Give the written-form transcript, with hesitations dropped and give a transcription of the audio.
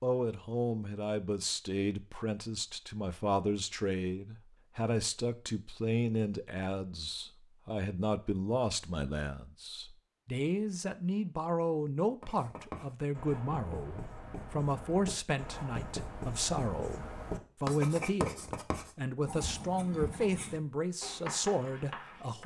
Oh, at home had I but stayed, prenticed to my father's trade, had I stuck to plane and adze, I had not been lost, my lads. Days that need borrow no part of their good morrow from a forespent night of sorrow. Foe in the field, and with a stronger faith embrace a sword, a